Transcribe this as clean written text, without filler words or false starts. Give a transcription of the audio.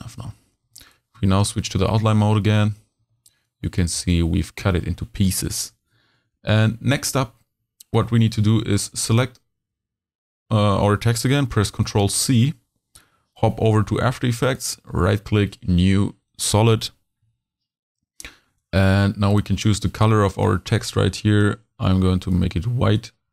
enough now. If we now switch to the outline mode again, you can see we've cut it into pieces. And next up, what we need to do is select our text again, press Ctrl+C, hop over to After Effects, right click, New Solid. And now we can choose the color of our text right here. I'm going to make it white